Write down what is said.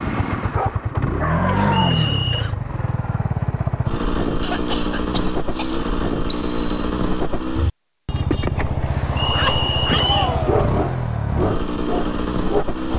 (no speech)